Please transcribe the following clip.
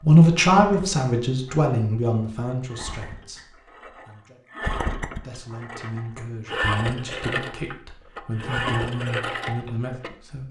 one of a tribe of savages dwelling beyond the financial straits, and desolating incursion, and managed to get kicked when thinking of the